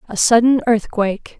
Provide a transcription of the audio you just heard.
A sudden earthquake.